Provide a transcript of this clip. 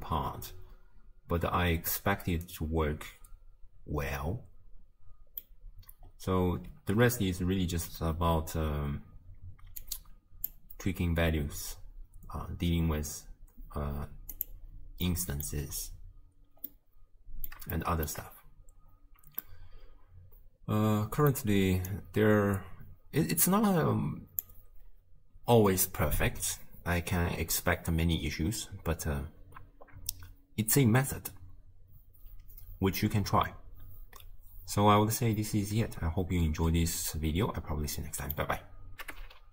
part, but I expect it to work well. So the rest is really just about tweaking values, dealing with instances and other stuff. Currently, it's not always perfect. I can expect many issues, but it's a method which you can try. So I would say this is it. I hope you enjoyed this video. I'll probably see you next time. Bye bye.